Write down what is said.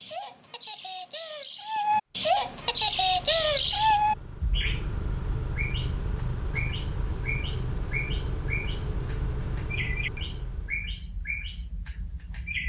(no speech)